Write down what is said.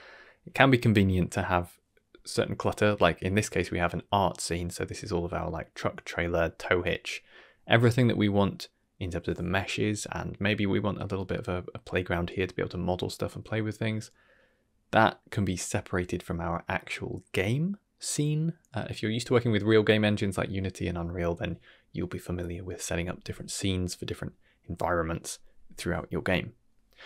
It can be convenient to have certain clutter, like in this case we have an art scene, so this is all of our like truck, trailer, tow hitch, everything that we want in terms of the meshes, and maybe we want a little bit of a playground here to be able to model stuff and play with things. That can be separated from our actual game scene. If you're used to working with real game engines like Unity and Unreal, then you'll be familiar with setting up different scenes for different environments throughout your game.